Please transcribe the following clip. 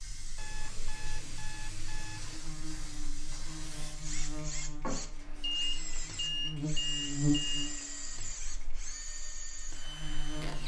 (no speech)